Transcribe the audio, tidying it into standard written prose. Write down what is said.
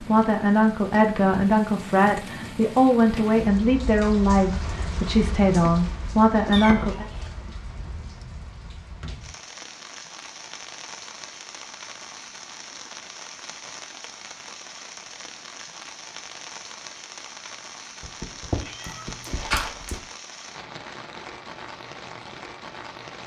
Mother and Uncle Edgar and Uncle Fred, they all went away and lived their own lives, but she stayed on. Mother and Uncle